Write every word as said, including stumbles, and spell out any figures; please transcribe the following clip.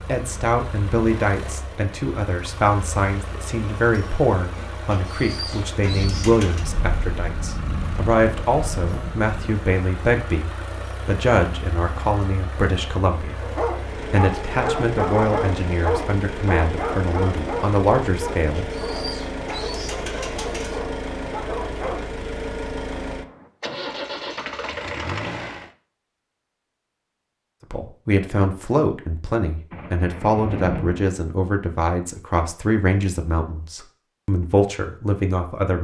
Ed Stout and Billy Deitz and two others found signs that seemed very poor on a creek which they named Williams after Deitz. Arrived also Matthew Bailey Begbie, a judge in our colony of British Columbia, and a detachment of Royal Engineers under command of Colonel Moody. On a larger scale, we had found float in plenty, and had followed it up ridges and over divides across three ranges of mountains. And Vulture living off other